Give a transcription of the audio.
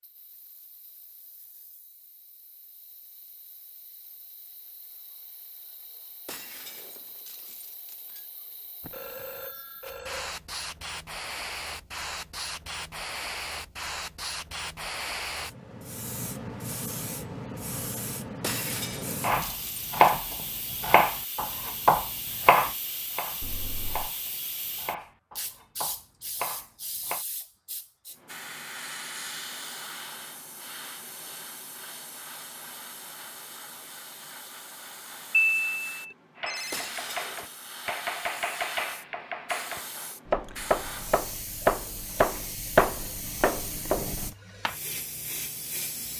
(no speech)